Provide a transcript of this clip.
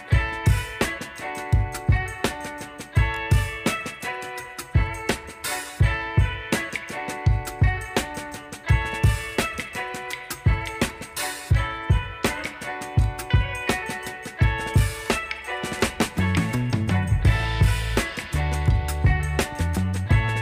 (no speech)